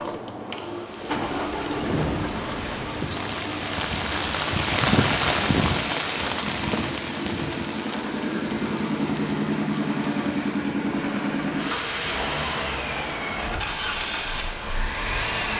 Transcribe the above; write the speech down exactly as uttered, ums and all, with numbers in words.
(no speech)